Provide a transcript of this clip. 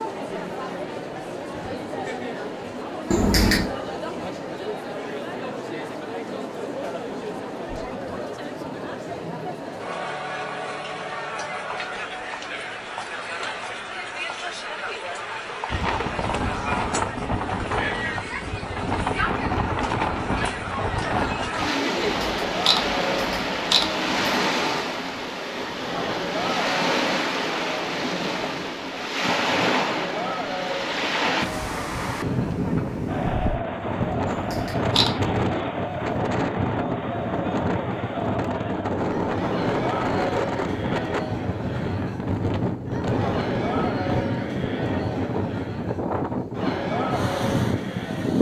(no speech)